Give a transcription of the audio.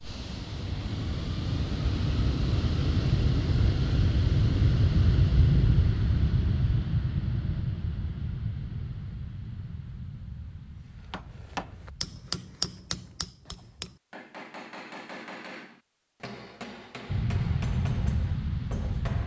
(no speech)